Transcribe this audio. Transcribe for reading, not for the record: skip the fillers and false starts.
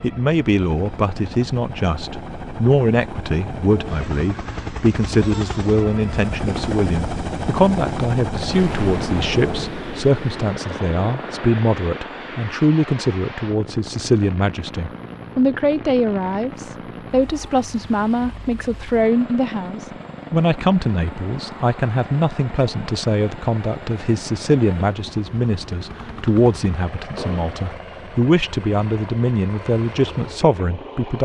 It may be law, but it is not just, nor in equity would, I believe, be considered as the will and intention of Sir William. The conduct I have pursued towards these ships, circumstanced as they are, has been moderate, and truly considerate towards His Sicilian Majesty. When the great day arrives, Lotus Blossom's mamma makes a throne in the house. When I come to Naples, I can have nothing pleasant to say of the conduct of His Sicilian Majesty's ministers towards the inhabitants of Malta, who wish to be under the dominion of their legitimate sovereign, be